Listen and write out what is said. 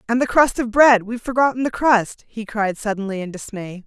And the crust of bread! We've forgotten the crust!" he cried suddenly in dismay.